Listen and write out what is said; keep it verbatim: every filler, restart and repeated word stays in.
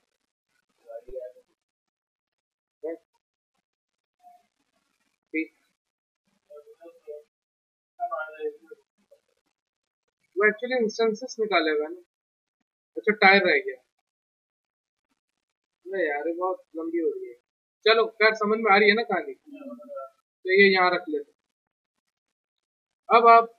वो actually instances निकालेगा ना। अच्छा टायर रह गया नहीं यार, ये बहुत लंबी हो रही है। चलो खैर समझ में आ रही है ना कहानी, तो ये यहाँ रख लेते। अब आप